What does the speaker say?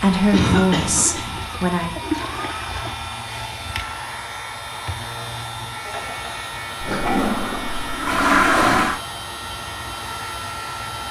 And her voice when I